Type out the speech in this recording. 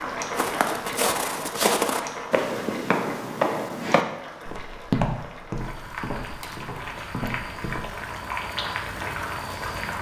(no speech)